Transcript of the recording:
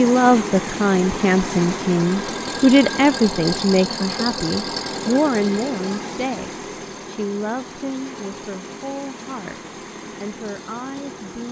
She loved the kind, handsome king, who did everything to make her happy, more and more each day. She loved him with her whole heart, and her eyes beamed